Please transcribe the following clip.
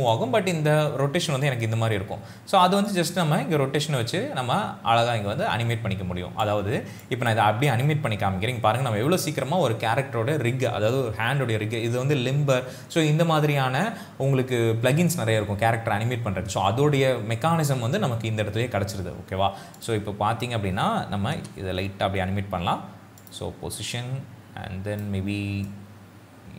ஆகும். பட் இந்த ரொட்டேஷன் வந்து எனக்கு இந்த மாதிரி இருக்கும். ஸோ அது வந்து ஜஸ்ட் நம்ம இங்கே ரொட்டேஷனை வச்சு நம்ம அழகாக இங்கே வந்து அனிமேட் பண்ணிக்க முடியும். அதாவது இப்போ நான் இதை அப்படியே அனிமேட் பண்ணி காமிக்கிறேன். பாருங்கள் நம்ம எவ்வளோ சீக்கிரமாக ஒரு கேரக்டரோட ரிக், அதாவது ஹேண்டோடைய ரிக், இது வந்து லிம்பர், ஸோ இந்த மாதிரியான உங்களுக்கு பிளகின்ஸ் நிறைய இருக்கும் கேரக்டர் அனிமேட் பண்ணுறது. ஸோ அதோடைய மெக்கானிசம் வந்து நமக்கு இந்த இடத்துலேயே கிடச்சிருது. ஓகேவா? ஸோ இப்போ பார்த்தீங்க அப்படின்னா நம்ம இதை லைட்டாக அப்படியே அனிமேட் பண்ணலாம். So position and then maybe